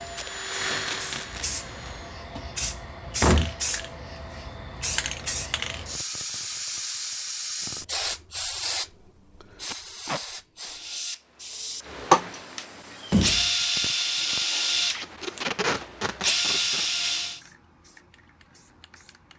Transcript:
(no speech)